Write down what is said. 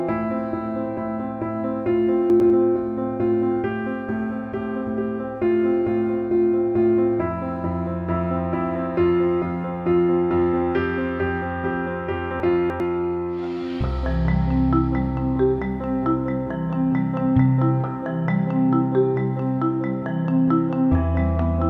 (no speech)